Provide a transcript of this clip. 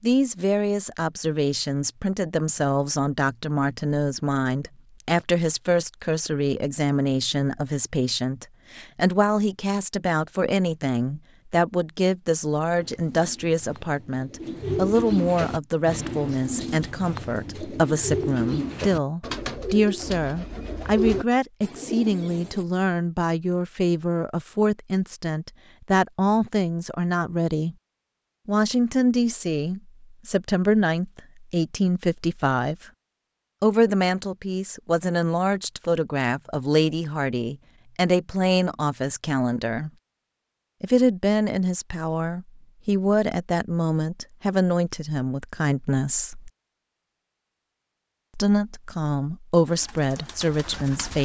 These various observations printed themselves on Dr. Martineau's mind after his first cursory examination of his patient, and while he cast about for anything that would give this large, industrious apartment a little more of the restfulness and comfort of a sick room. Still, dear sir, I regret exceedingly to learn by your favor of 4th instant that all things are not ready. Washington, D.C., September 9th, 1855. Over the mantelpiece was an enlarged photograph of Lady Hardy and a plain office calendar. If it had been in his power, he would at that moment have anointed him with kindness. Obstinate calm overspread Sir Richmond's face.